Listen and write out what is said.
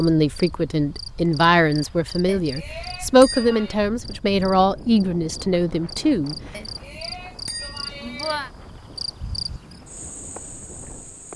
commonly frequented environs were familiar, spoke of them in terms which made her all eagerness to know them too.